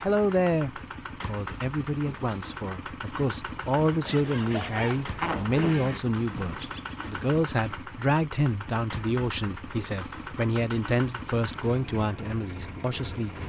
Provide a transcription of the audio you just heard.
Hello there! called everybody at once, for, of course, all the children knew Harry, and many also knew Bert. The girls had "dragged him down to the ocean," he said, when he had intended first going to Aunt Emily's. Cautiously